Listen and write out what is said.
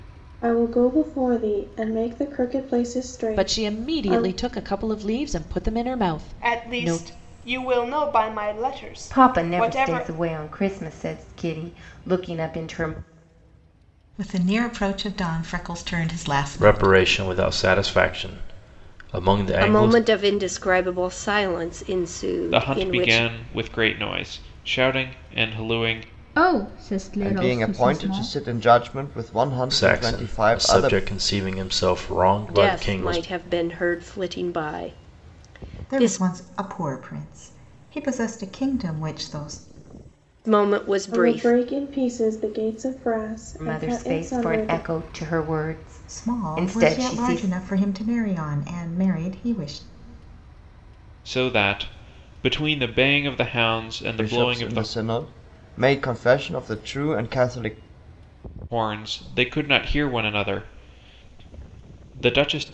I will go before thee, and make the crooked places straight. But she immediately took a couple of leaves and put them in her mouth. At least you will know by my letters. Papa never stays away on Christmas, said Kitty, looking up into her. With the near approach of dawn, Freckles turned his last note. Reparation without satisfaction. Among the Anglos, a moment of indescribable silence ensued. The hunt began with great noise, shouting and hallooing. Oh, says Little. And being appointed to sit in judgment with 125 a subject conceiving himself wronged by the king might have been heard flitting by. There was once a poor prince. He possessed a kingdom which those moment was brief. I will break in pieces the gates of brass. Mother's face for an echo to her words. Small instead, was yet large enough for him to marry on, and married he wished. So that, between the baying of the hounds and the blowing of the synod made confession of the true and Catholic horns, they could not hear one another. The Duchess